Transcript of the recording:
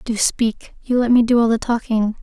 Do speak. You let me do all the talking.